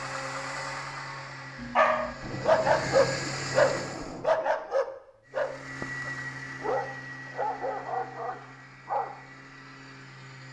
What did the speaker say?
(no speech)